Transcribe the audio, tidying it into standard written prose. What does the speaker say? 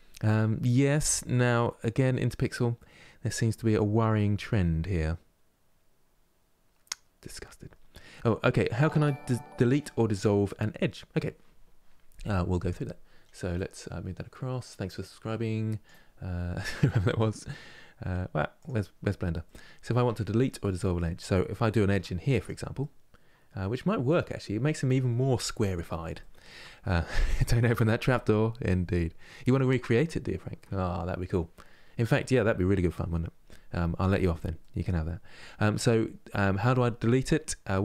Yes, now again, Interpixel, there seems to be a worrying trend here. Disgusted. Oh, okay, how can I delete or dissolve an edge? Okay, we'll go through that. So let's move that across. Thanks for subscribing. Whoever that was. Wow, where's Blender? So if I want to delete or dissolve an edge, so if I do an edge in here, for example, which might work actually, it makes them even more squarified. Don't open that trapdoor, indeed. You want to recreate it, dear Frank? Oh, that'd be cool. In fact, yeah, that'd be really good fun, wouldn't it? I'll let you off then. You can have that. So how do I delete it?